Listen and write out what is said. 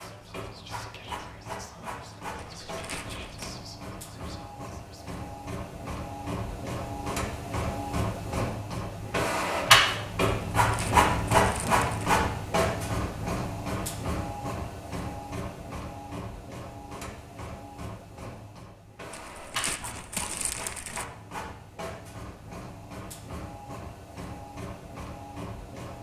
(no speech)